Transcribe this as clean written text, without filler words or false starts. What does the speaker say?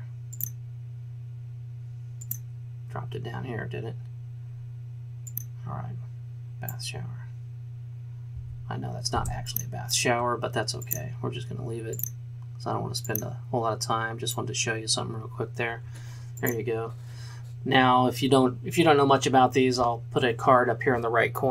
Dropped it down here, did it? Alright, bath shower. I know that's not actually a bath shower, but that's okay. We're just going to leave it, because I don't want to spend a whole lot of time. Just wanted to show you something real quick there. There you go. Now, if you don't know much about these, I'll put a card up here in the right corner.